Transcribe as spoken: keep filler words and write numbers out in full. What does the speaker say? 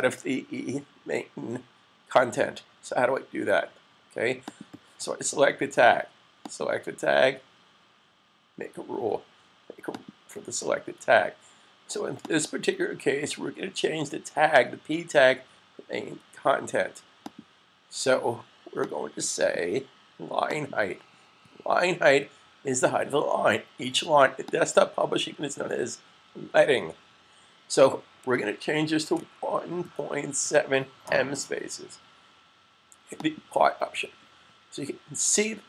of the main content. So how do I do that? Okay, so I select the tag, select the tag, make a rule, make a, for the selected tag. So in this particular case, we're going to change the tag, the P tag, to main content. So we're going to say line height. Line height is the height of the line. Each line, desktop publishing is known as leading. So we're going to change this to one point seven M spaces. Hit the apply option. So you can see